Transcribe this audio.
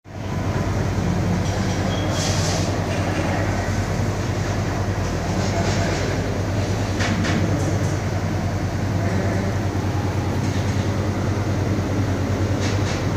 (no speech)